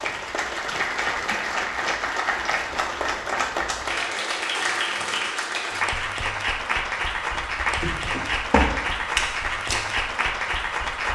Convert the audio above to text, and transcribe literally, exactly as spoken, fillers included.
(no speech)